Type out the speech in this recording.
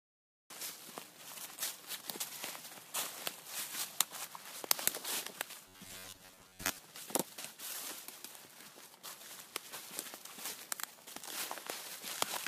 (no speech)